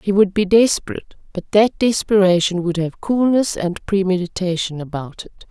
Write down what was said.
He would be desperate, but that desperation would have coolness and premeditation about it.